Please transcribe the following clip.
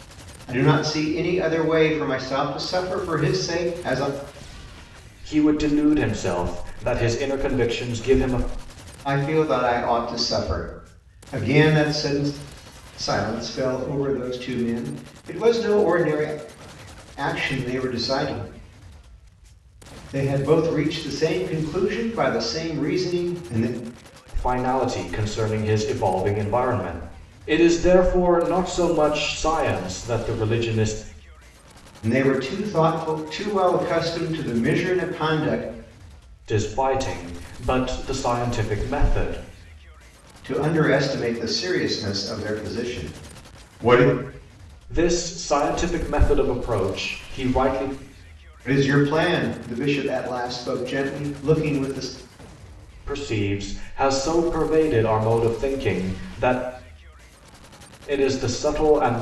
I do not see any other way for myself to suffer for his sake as a... He would delude himself that his inner convictions give him a... I feel that I ought to suffer. Again that sudden silence fell over those two men. It was no ordinary action they were deciding. They had both reached the same conclusion by the same reasoning and the finality concerning his evolving environment. It is therefore not so much science that the religionist... And they were too thoughtful, too well accustomed to the measuring of conduct is fighting, but the scientific method, to underestimate the seriousness of their position. This scientific method of approach, he rightly... What is your plan? The bishop at last spoke gently, looking with the... perceives, has so pervaded our mode of thinking that it is the subtle and